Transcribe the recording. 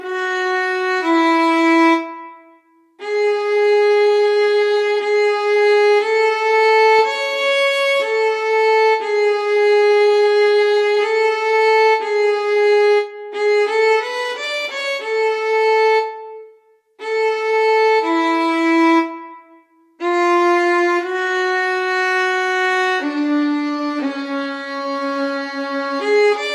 (no speech)